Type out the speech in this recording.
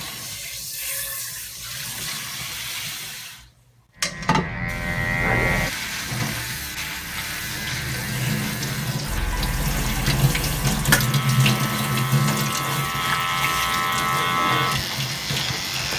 (no speech)